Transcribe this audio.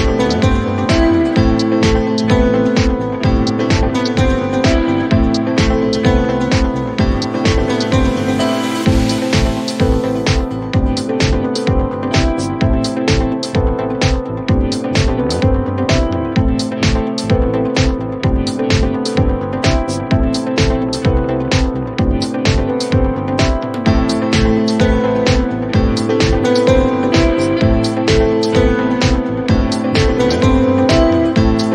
(no speech)